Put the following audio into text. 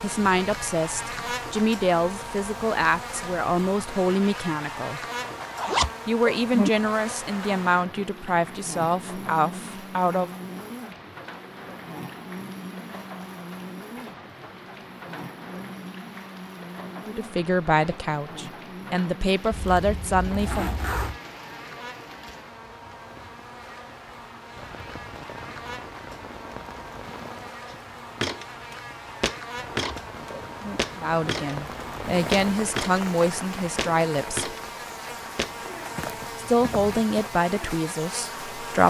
His mind obsessed, Jimmy Dale's physical acts were almost wholly mechanical. You were even generous in the amount you deprived yourself out of. The figure by the couch, and the paper fluttered suddenly from out again. Again his tongue moistened his dry lips. Still holding it by the tweezers, dropped